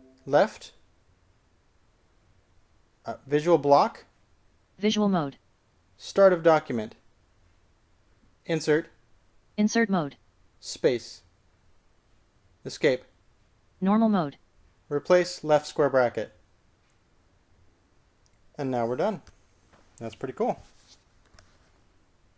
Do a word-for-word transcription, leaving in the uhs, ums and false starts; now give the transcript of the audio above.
Left. Uh, visual block. Visual mode. Start of document. Insert. Insert mode. Space. Escape. Normal mode. Replace left square bracket. And now we're done. That's pretty cool.